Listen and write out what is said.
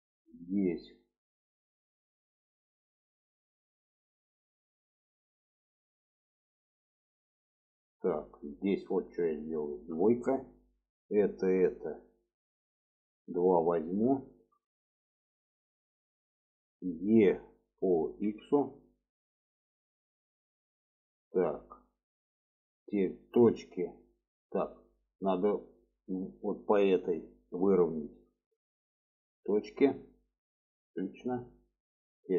Есть. Так, здесь вот что я сделаю. Двойка. Это. 2 возьму. Е по х. Так. Теперь точки. Так, надо вот по этой выровнять точки. Отлично.